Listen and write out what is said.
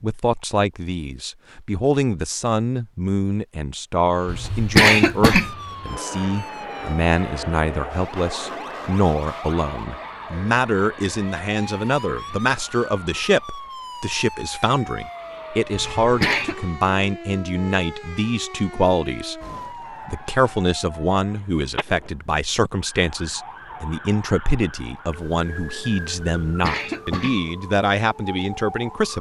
with thoughts like these, beholding the sun, moon, and stars, enjoying earth and sea, a man is neither helpless nor alone. Matter is in the hands of another, the master of the ship. The ship is foundering. It is hard to combine and unite these two qualities. The carefulness of one who is affected by circumstances and the intrepidity of one who heeds them not. Indeed, that I happen to be interpreting Chrysippus.